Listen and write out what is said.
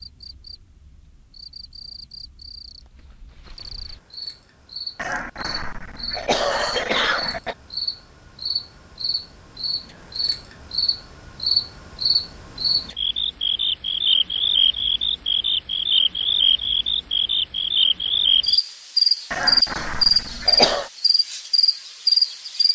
(no speech)